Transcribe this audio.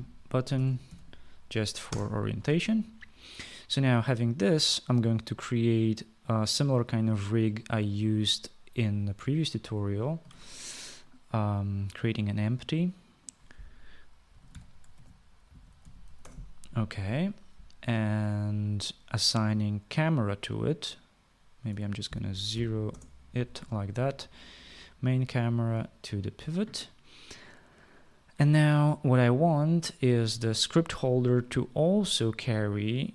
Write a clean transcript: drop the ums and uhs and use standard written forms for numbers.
button just for orientation. So now having this, I'm going to create a similar kind of rig I used in the previous tutorial, creating an empty. Okay, and assigning camera to it. Maybe I'm just gonna zero it like that. Main camera to the pivot. And now what I want is the script holder to also carry